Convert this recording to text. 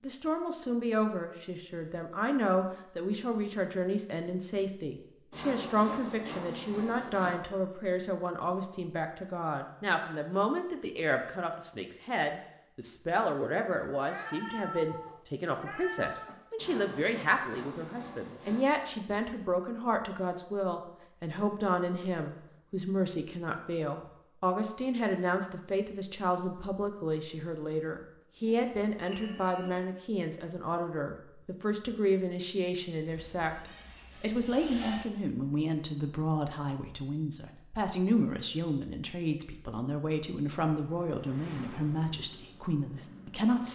"The storm will soon be over," she assured them. "I know that we shall reach our journey's end in safety." She had a strong conviction that she would not die until her prayers had won Augustine back to God. Now from the moment that the Arab cut off the snake's head, the spell, or whatever it was, seemed to have been taken off the princess, and she lived very happily with her husband. And yet she bent her broken heart to God's will, and hoped on in Him whose mercy cannot fail. Augustine had announced the faith of his childhood publicly, she heard later. He had been entered by the Manicheans as an auditor, the first degree of initiation in their sect. It was late in the afternoon when we entered the broad highway to Windsor, passing numerous yeomen and tradespeople on their way to and from the royal domain of Her Majesty Queen Elizabeth.